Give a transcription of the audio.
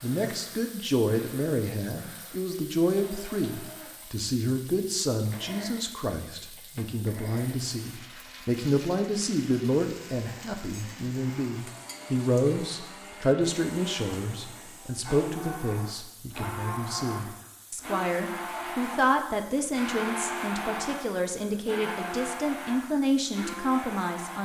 The next good joy that Mary had, it was the joy of 3, to see her good son, Jesus Christ, making the blind to see. Making the blind to see, good Lord, and happy we may be. He rose, tried to straighten his shoulders, and spoke to the face he could hardly see. Squire, who thought that this entrance into particulars indicated a distant inclination to compromise on